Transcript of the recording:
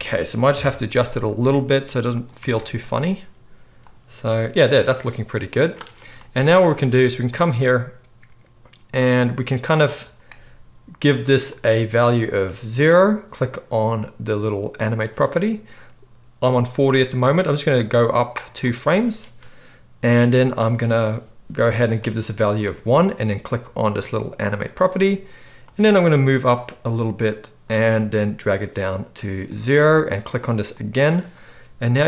Okay, so I might just have to adjust it a little bit so it doesn't feel too funny. So yeah, that's looking pretty good. And now what we can do is we can come here and we can kind of give this a value of 0, click on the little animate property. I'm on 40 at the moment. I'm just going to go up 2 frames and then I'm going to go ahead and give this a value of 1 and then click on this little animate property. And then I'm going to move up a little bit and then drag it down to 0 and click on this again. And now